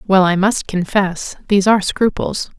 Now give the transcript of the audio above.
Well, I must confess, these are scruples.